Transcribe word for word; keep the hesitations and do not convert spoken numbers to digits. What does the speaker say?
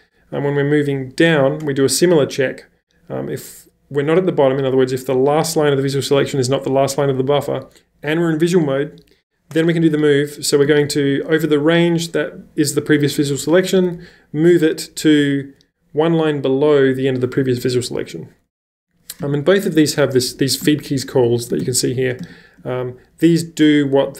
And when we're moving down, we do a similar check. Um, if we're not at the bottom, in other words, if the last line of the visual selection is not the last line of the buffer, and we're in visual mode, then we can do the move. So we're going to, over the range that is the previous visual selection, move it to one line below the end of the previous visual selection. Um, and both of these have this, these feed keys calls that you can see here. Um, these do what